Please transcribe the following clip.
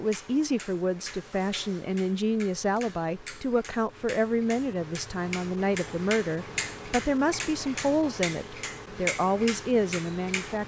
It was easy for Woods to fashion an ingenious alibi to account for every minute of his time on the night of the murder, but there must be some holes in it. There always is in a manufacturing